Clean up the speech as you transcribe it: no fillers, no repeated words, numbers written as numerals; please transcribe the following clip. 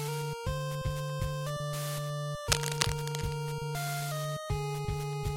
(no speech)